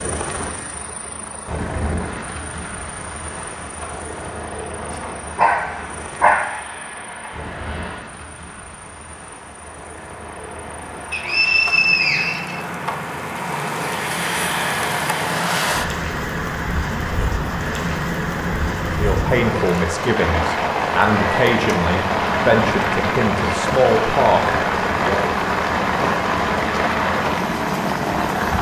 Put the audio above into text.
Painful misgivings, and occasionally ventured to hint a small part